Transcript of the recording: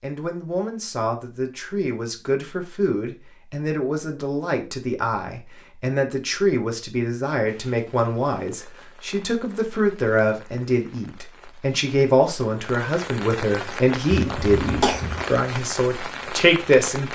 And when the woman saw that the tree was good for food, and that it was a delight to the eye, and that the tree was to be desired to make one wise, she took of the fruit thereof, and did eat. And she gave also unto her husband with her, and he did eat. Drawing his sword, take this, and